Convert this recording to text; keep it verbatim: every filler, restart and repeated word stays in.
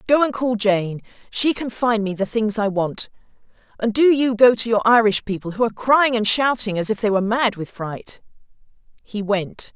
Go and call Jane. She can find me the things I want. And do you go to your Irish people who are crying and shouting as if they were mad with fright." He went.